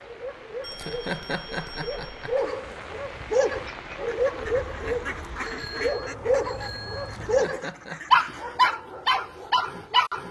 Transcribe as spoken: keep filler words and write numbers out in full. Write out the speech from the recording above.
(no speech)